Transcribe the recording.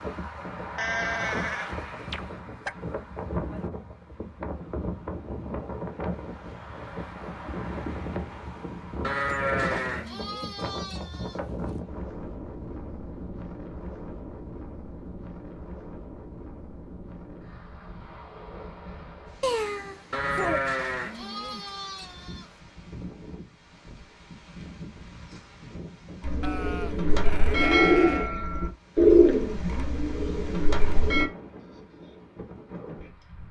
(no speech)